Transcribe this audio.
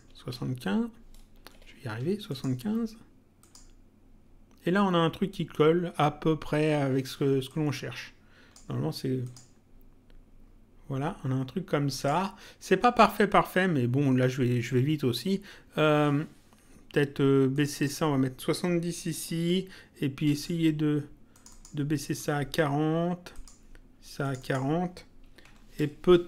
75. Je vais y arriver, 75. Et là, on a un truc qui colle à peu près avec ce que l'on cherche. Normalement, c'est... Voilà, on a un truc comme ça. C'est pas parfait, mais bon, là, je vais vite aussi. Peut-être baisser ça, on va mettre 70 ici. Et puis essayer de baisser ça à 40. Ça à 40. Et peut-être